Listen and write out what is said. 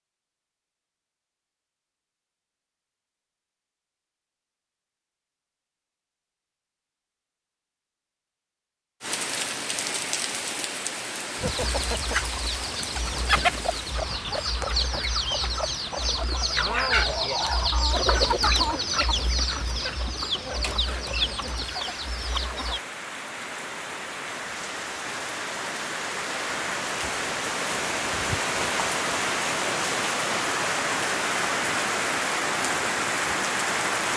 (no speech)